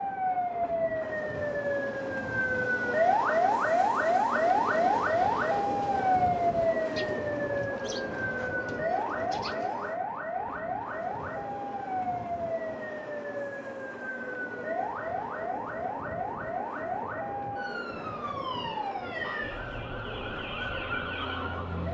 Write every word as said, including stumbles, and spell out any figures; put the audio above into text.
(no speech)